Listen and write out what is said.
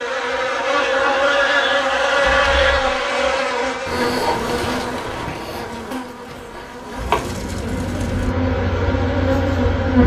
(no speech)